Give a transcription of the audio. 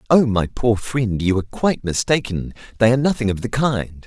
"Oh, my poor friend, you are quite mistaken. They are nothing of the kind.